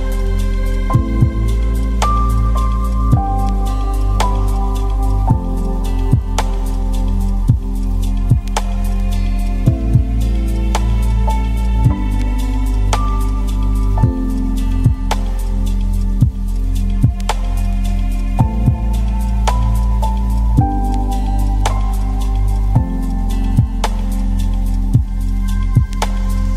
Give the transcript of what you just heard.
(no speech)